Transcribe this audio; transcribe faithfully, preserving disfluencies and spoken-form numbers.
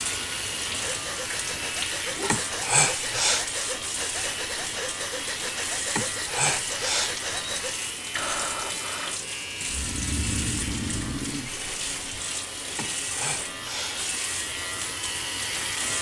(no speech)